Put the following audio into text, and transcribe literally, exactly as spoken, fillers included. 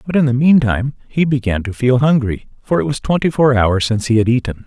But in the meantime, he began to feel hungry, for it was twenty-four hours since he had eaten.